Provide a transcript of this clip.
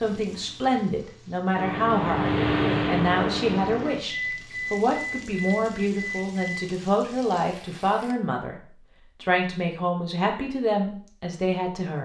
something splendid, no matter how hard, and now she had her wish. For what could be more beautiful than to devote her life to father and mother, trying to make home as happy to them as they had to her?